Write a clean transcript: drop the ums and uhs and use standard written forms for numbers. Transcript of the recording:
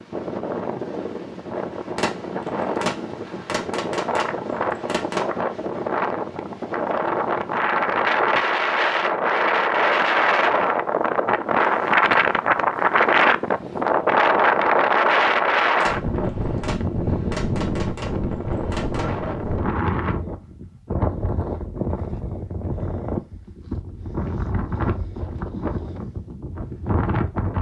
(no speech)